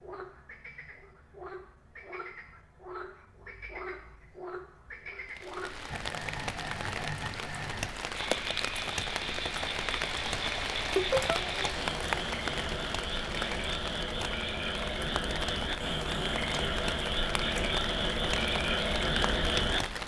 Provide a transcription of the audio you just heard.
(no speech)